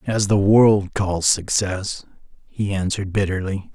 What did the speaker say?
"As the world calls success," he answered bitterly.